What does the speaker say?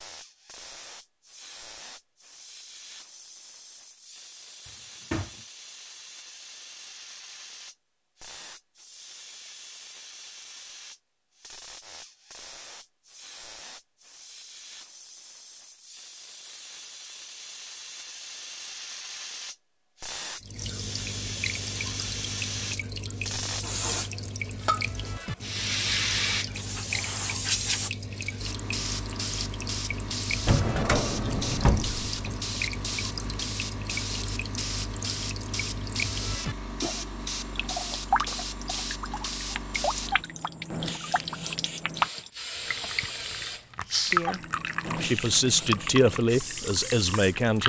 She persisted tearfully as Esme cantered